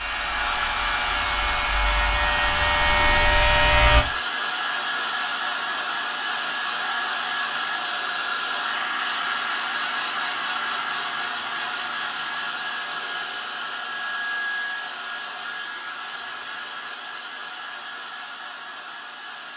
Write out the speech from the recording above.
(no speech)